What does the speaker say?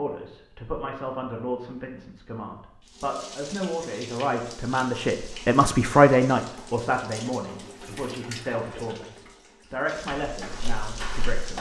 orders to put myself under Lord St. Vincent's command. But as no order is arrived to man the ship, it must be Friday night or Saturday morning before she can sail to Torbay. Direct my letters now to Brixton.